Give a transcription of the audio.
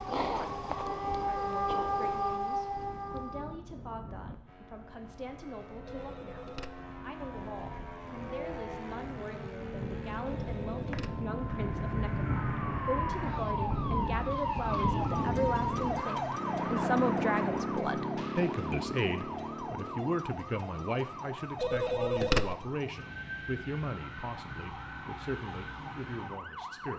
are the merchant freight names. From Delhi to Baghdad, and from Constantinople to Lucknow. I know them all, and there lives none worthier than the gallant and wealthy young Prince of Nekabad. Go into the garden and gather the flowers of the everlasting flame, and some of dragon's blood. Think of this, aide. But if you were to become my wife, I should expect all your cooperation. With your money, possibly, but certainly with your warmest spirit.